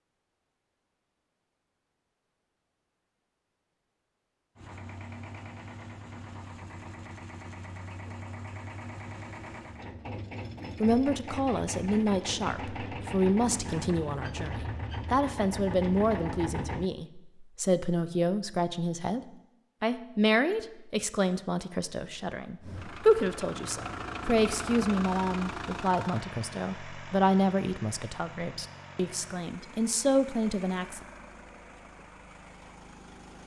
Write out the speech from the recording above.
Remember to call us at midnight sharp, for we must continue on our journey. That offense would have been more than pleasing to me, said Pinocchio, scratching his head. I married? Exclaimed Monte Cristo, shuddering. Who could have told you so? Pray excuse me, madame, replied Monte Cristo, but I never eat muscatel grapes, he exclaimed, in so plaintive an accent